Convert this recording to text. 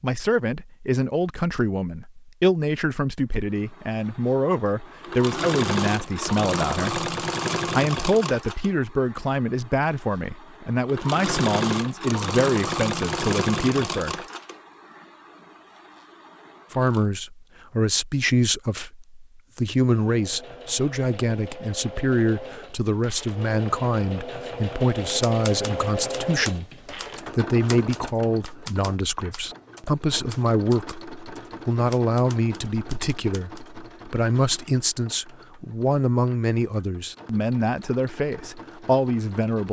My servant is an old countrywoman, ill-natured from stupidity, and, moreover, there was always a nasty smell about her. I am told that the Petersburg climate is bad for me, and that with my small means it is very expensive to live in Petersburg. Farmers are a species of the human race so gigantic and superior to the rest of mankind in point of size and constitution that they may be called nondescripts. The compass of my work will not allow me to be particular, but I must instance one among many others. Men that to their face, all these venerable